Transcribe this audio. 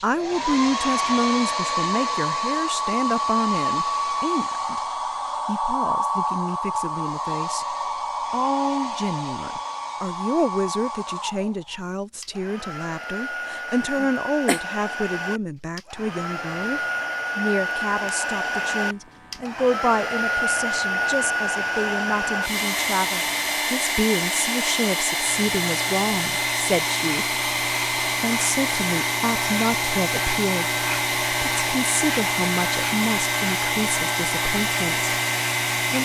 I will bring you testimonies which will make your hair stand up on end, and," he paused, looking me fixedly in the face, "all genuine. Are you a wizard that you change a child's tear into laughter and turn an old, half-witted woman back to a young girl?" Mere cattle stop the trains and go by in a procession just as if they were not impeding travel. "His being so sure of succeeding is wrong," said she, "and certainly ought not to have appeared. But consider how much it must increase his disappointment. And